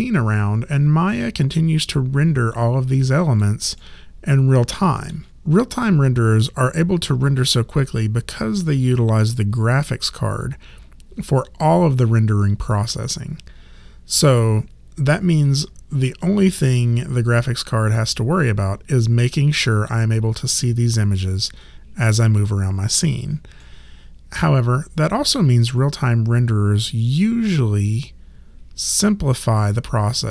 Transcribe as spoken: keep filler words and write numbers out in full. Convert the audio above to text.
around, and Maya continues to render all of these elements in real time. Real-time renderers are able to render so quickly because they utilize the graphics card for all of the rendering processing. So that means the only thing the graphics card has to worry about is making sure I am able to see these images as I move around my scene. However, that also means real-time renderers usually simplify the process